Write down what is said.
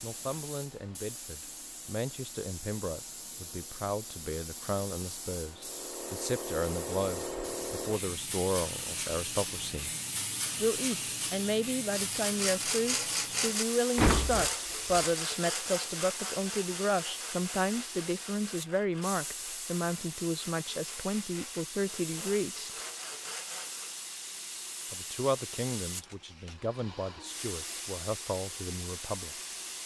Northumberland and Bedford, Manchester and Pembroke would be proud to bear the crown and the spurs, the sceptre and the globe, before the restorer of aristocracy. We'll eat, and maybe by the time we are through, we'll be willing to start. Father the Smet tossed the bucket onto the grass. Sometimes the difference is very marked, amounting to as much as 20 or 30 degrees. But the two other kingdoms which had been governed by the Stuarts were hostile to the new republic.